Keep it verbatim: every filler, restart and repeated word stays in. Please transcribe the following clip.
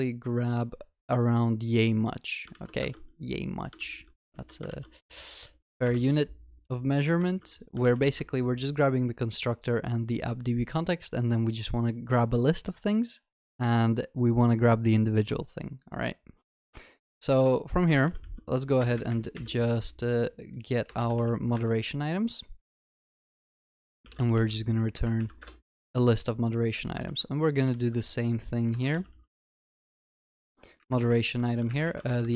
grab around yay much. Okay, yay much. That's a fair unit of measurement, where basically we're just grabbing the constructor and the app.db context, and then we just want to grab a list of things, and we want to grab the individual thing. All right. So from here, let's go ahead and just uh, get our moderation items, and we're just going to return a list of moderation items, and we're going to do the same thing here. Moderation item here, uh, the